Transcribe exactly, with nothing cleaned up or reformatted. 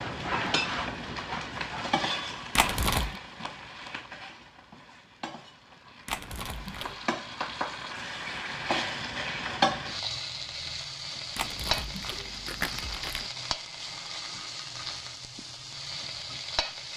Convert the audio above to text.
(no speech)